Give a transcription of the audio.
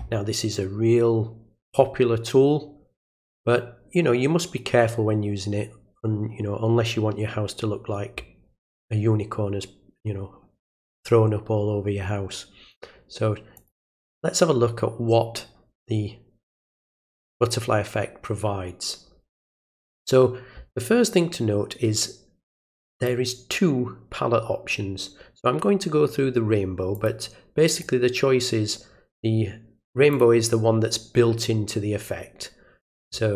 Now this is a real popular tool, but you know, you must be careful when using it, and you know, unless you want your house to look like a unicorn has, you know, thrown up all over your house. So let's have a look at what the butterfly effect provides. So the first thing to note is there is 2 palette options. So I'm going to go through the rainbow, but basically the choice is the rainbow is the one that's built into the effect. So